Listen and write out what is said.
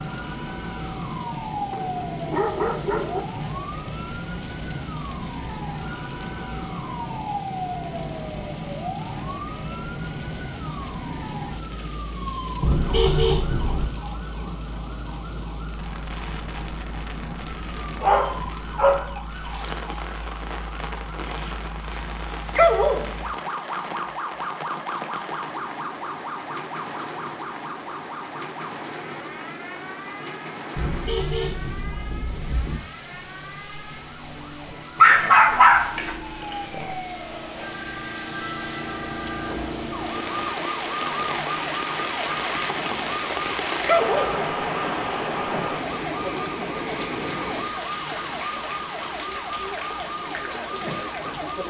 (no speech)